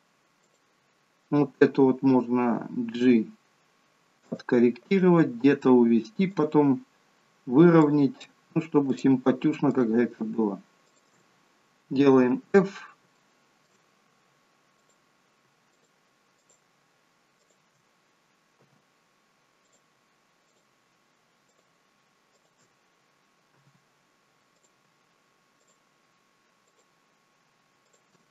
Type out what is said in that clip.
Вот это вот можно G откорректировать, где-то увести, потом выровнять, ну, чтобы симпатично, как говорится, было. Делаем F.